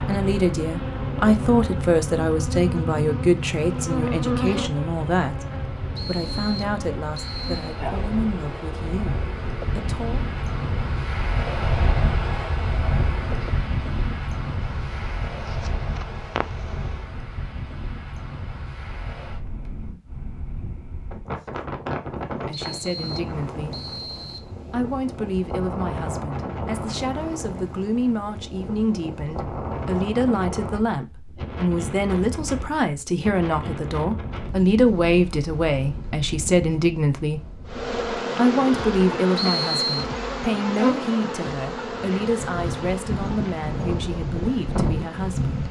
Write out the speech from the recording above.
Annalita dear, I thought at first that I was taken by your good traits and your education and all that, but I found out at last that I had fallen in love with you. A tall, and she said indignantly, I won't believe ill of my husband. As the shadows of the gloomy March evening deepened, Alida lighted the lamp, and was then a little surprised to hear a knock at the door. Alida waved it away, as she said indignantly, I won't believe ill of my husband. Paying no heed to her, Alida's eyes rested on the man whom she had believed to be her husband.